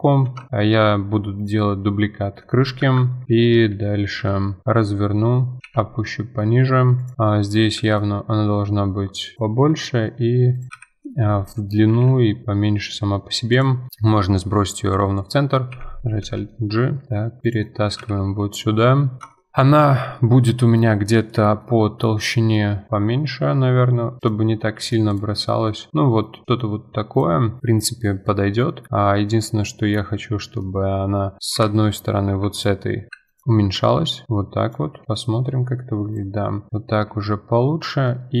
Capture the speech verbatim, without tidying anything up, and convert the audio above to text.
А я буду делать дубликат крышки и дальше разверну, опущу пониже. А здесь явно она должна быть побольше и в длину и поменьше сама по себе. Можно сбросить ее ровно в центр. Нажать Alt G. Так, перетаскиваем вот сюда. Она будет у меня где-то по толщине поменьше, наверное, чтобы не так сильно бросалась. Ну вот, что-то вот такое, в принципе, подойдет. А единственное, что я хочу, чтобы она с одной стороны вот с этой уменьшалась. Вот так вот. Посмотрим, как это выглядит. Да, вот так уже получше. И